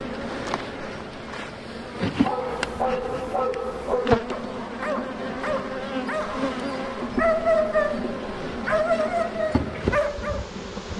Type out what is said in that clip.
(no speech)